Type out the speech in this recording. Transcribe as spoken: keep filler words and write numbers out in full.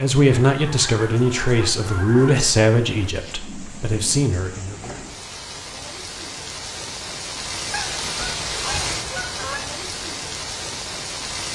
as we have not yet discovered any trace of the rude, savage Egypt that have seen her in the